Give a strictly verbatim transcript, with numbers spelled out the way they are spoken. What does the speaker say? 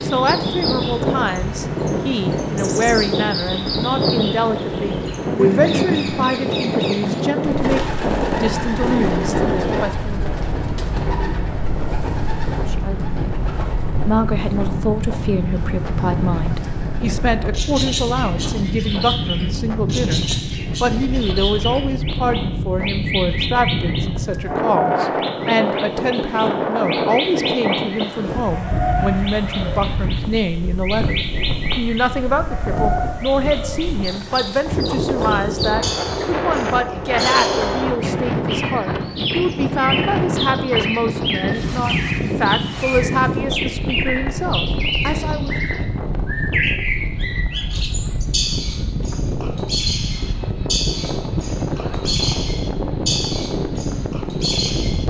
So at favourable times, he, in a wary manner and not indelicately, would venture in private interviews gently to make distant allusions to his question. She opened it. Margaret had not a thought of fear in her preoccupied mind. He spent a quarter's allowance in giving Buckram a single dinner, but he knew there was always pardon for him for extravagance in such a cause, and a ten-pound note always came to him from home when he mentioned Buckram's name in a letter. He knew nothing about the cripple, nor had seen him, but ventured to surmise that, could one but get at the real state of his heart, he would be found about as happy as most men, if not, in fact, full as happy as the speaker himself. As I was...